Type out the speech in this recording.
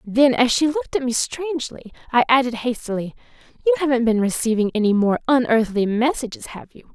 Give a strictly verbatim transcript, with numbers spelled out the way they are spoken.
Then, as she looked at me strangely, I added hastily, "You haven't been receiving any more unearthly messages, have you?"